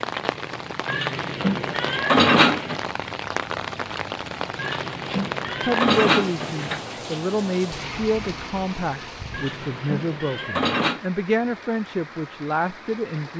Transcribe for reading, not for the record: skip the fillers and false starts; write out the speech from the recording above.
Heavy resolution, the little maid sealed a compact which was never broken, and began a friendship which lasted and